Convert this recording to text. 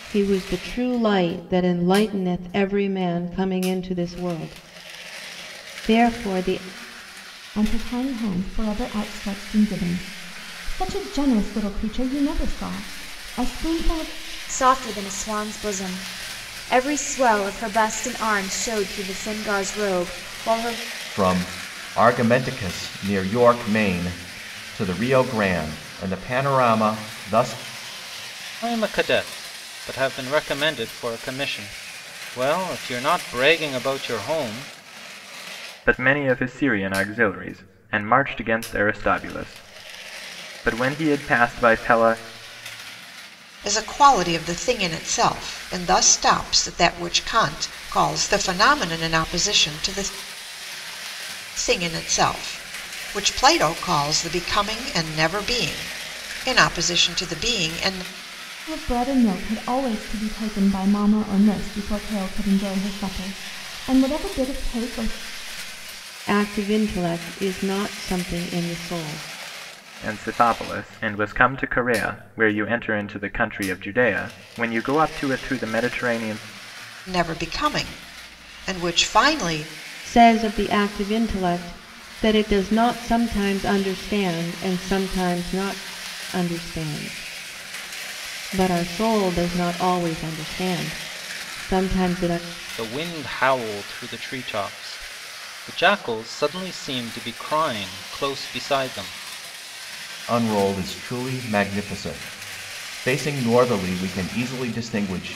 He was the true light that enlighteneth every man coming into this world. Therefore and her tiny hand forever outstretched in giving. Such a generous little creature you never saw. A spoonful softer than a swan's bosom. Every swell of her bust and arms showed through the thin gauze robe, while her from Argamenticus near York, Maine, to the Rio Grande, and the panorama thus. I am a cadet, but have been recommended for a commission. Well, if you're not bragging about your home. But many of his Syrian auxiliaries, and marched against Aristobulus. But when he had passed by Pella, is a quality of the thing in itself, and thus stops at that which Kant calls the phenomenon in opposition to the thing in itself, which Plato calls the becoming and never being, in opposition to the being and of bread and milk had always to be taken by Mamma or nurse before Carol could enjoy her supper, and whatever bit of cake or active intellect is not something in the soul. And Scythopolis, and was come to Caria, where you enter into the country of Judea, when you go up to it through the Mediterranean, never becoming, and which finally says of the active intellect that it does not sometimes understand and sometimes not understand. But our soul does not always understand. Sometimes it The wind howled through the treetops. The jackals suddenly seemed to be crying close beside them. Unrolled is truly magnificent. Facing northerly, we can easily distinguish